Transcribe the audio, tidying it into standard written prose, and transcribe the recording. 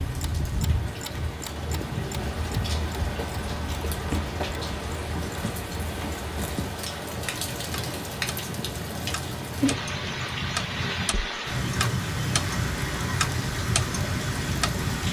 (no speech)